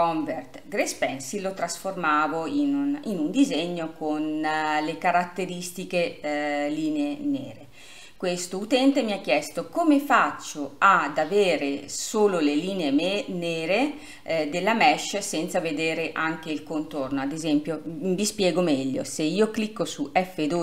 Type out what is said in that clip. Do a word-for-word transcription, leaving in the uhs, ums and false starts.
Convert Grace Pencil lo trasformavo in un, in un disegno con uh, le caratteristiche uh, linee nere. Questo utente mi ha chiesto come faccio ad avere solo le linee nere eh, della mesh senza vedere anche il contorno. Ad esempio, vi spiego meglio: se io clicco su F dodici